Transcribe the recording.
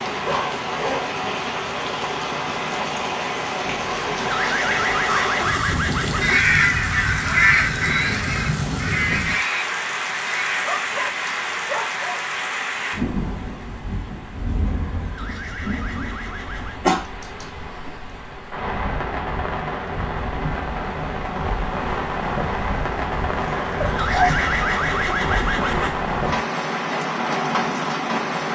(no speech)